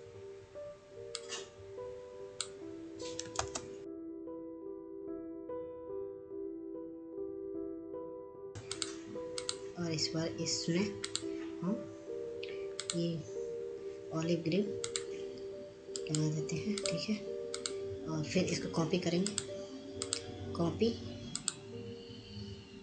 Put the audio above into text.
और इस बार इसमें हम ये ऑलिव ग्रीन लगा देते हैं, ठीक है। और फिर इसको कॉपी करेंगे, कॉपी